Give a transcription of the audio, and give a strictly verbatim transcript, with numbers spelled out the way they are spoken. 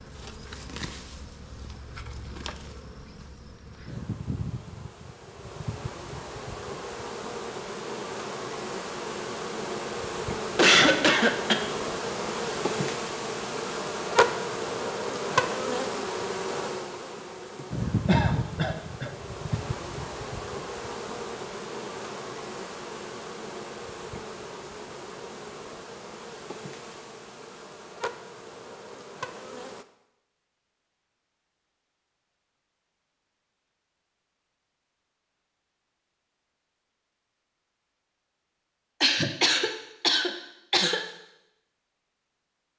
(no speech)